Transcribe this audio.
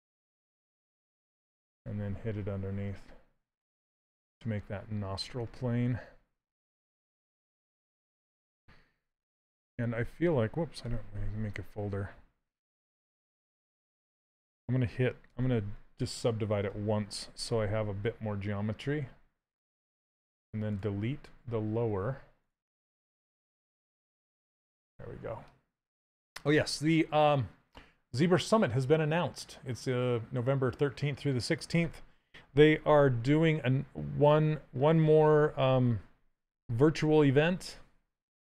and then hit it underneath to make that nostril plane. And I feel like, whoops, I don't make a folder. I'm gonna just subdivide it once so I have a bit more geometry, and then delete the lower. There we go. Oh yes, the ZBrush Summit has been announced. It's November 13th through the 16th. They are doing one more virtual event